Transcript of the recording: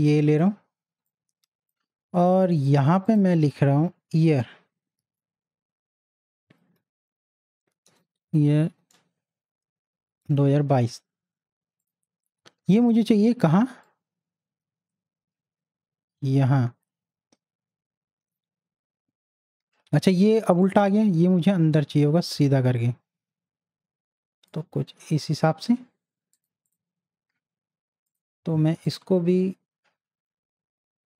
ये ले रहा हूँ और यहाँ पे मैं लिख रहा हूँ ईयर, ईयर 2022। ये मुझे चाहिए कहाँ, यहाँ। अच्छा ये अब उल्टा आ गया, ये मुझे अंदर चाहिए होगा सीधा करके, तो कुछ इस हिसाब से। तो मैं इसको भी